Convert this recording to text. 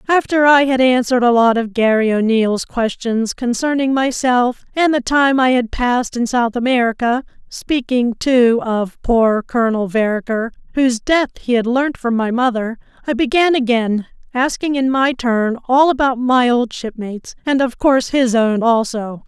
After I had answered a lot of Gary O'Neill's questions concerning myself and the time I had passed in South America, speaking, too, of poor Colonel Vereker, whose death he had learnt from my mother, I began again, asking in my turn all about my old shipmates, and of course his own also.